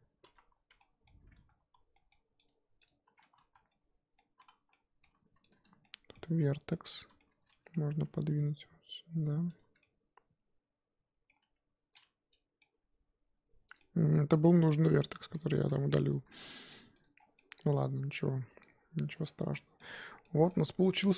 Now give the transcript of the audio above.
Тут вертекс можно подвинуть вот сюда. Это был нужный вертекс, который я там удалил. Ну ладно, ничего страшного. Вот у нас получился